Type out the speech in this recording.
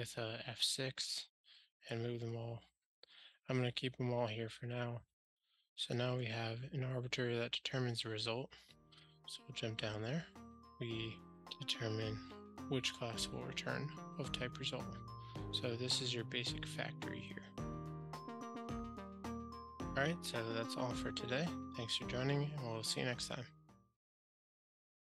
with F6 and move them all. I'm going to keep them all here for now. So now we have an arbitrary that determines the result. So we'll jump down there. We determine which class will return of type result. So this is your basic factory here. Alright, so that's all for today. Thanks for joining, and we'll see you next time.